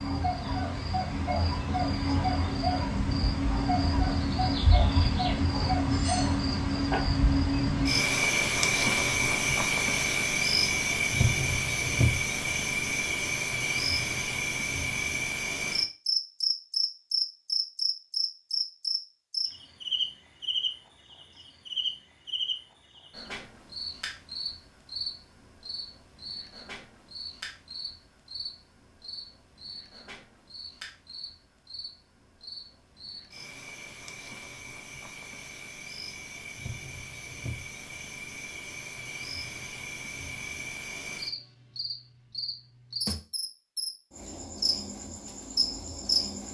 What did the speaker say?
(no speech)